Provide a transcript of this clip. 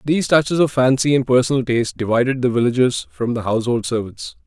These touches of fancy and personal taste divided the villagers from the household servants.